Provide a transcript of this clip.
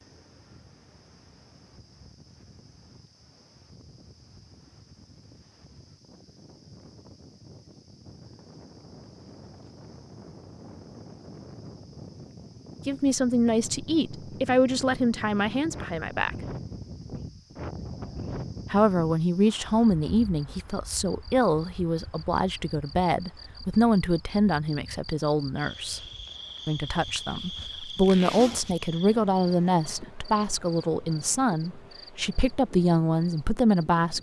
Give me something nice to eat, if I would just let him tie my hands behind my back. However, when he reached home in the evening, he felt so ill he was obliged to go to bed, with no one to attend on him except his old nurse, having to touch them. But when the old snake had wriggled out of the nest to bask a little in the sun, she picked up the young ones and put them in a basket